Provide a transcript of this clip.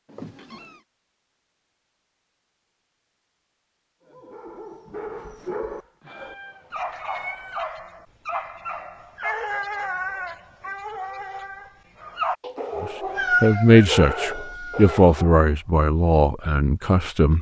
Have made such, if authorized by law and custom.